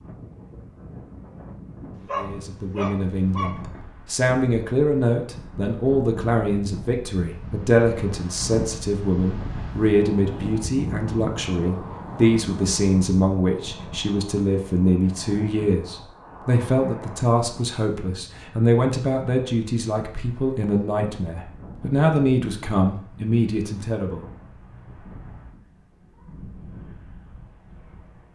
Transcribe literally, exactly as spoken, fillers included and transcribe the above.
Ears of the women of England, sounding a clearer note than all the clarions of victory. A delicate and sensitive woman, reared amid beauty and luxury, these were the scenes among which she was to live for nearly two years. They felt that the task was hopeless, and they went about their duties like people in a nightmare. But now the need was come, immediate and terrible.